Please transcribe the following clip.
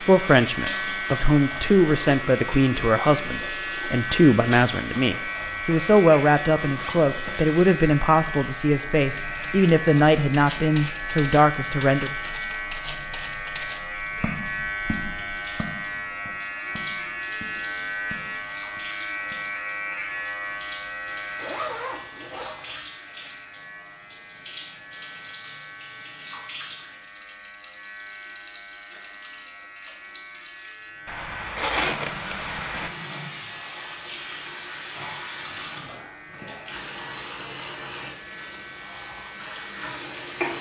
4 Frenchmen, of whom 2 were sent by the Queen to her husband, and 2 by Mazarin to me. He was so well wrapped up in his cloak that it would have been impossible to see his face, even if the night had not been so dark as to render it.